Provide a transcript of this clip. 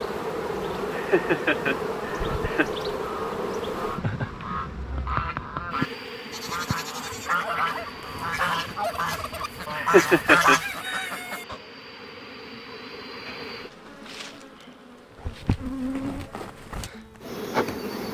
(no speech)